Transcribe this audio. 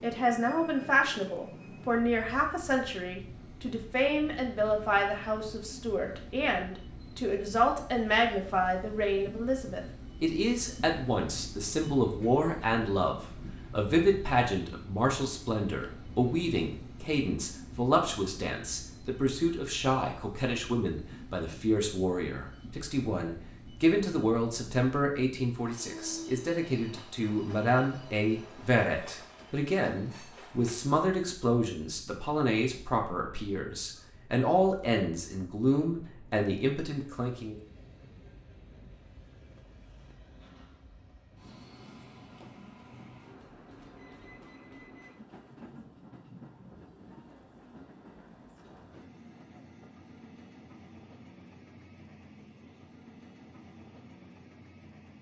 It has now been fashionable, for near half a century, to defame and vilify the house of Stuart, and to exalt and magnify the reign of Elizabeth. It is at once the symbol of war and love, a vivid pageant of martial splendor, a weaving, cadence, voluptuous dance, the pursuit of shy, coquettish women by the fierce warrior. 61. Given to the world September 1846, is dedicated to Madame A. Verret. But again, with smothered explosions, the Polonaise proper appears, and all ends in gloom and the impotent clanking.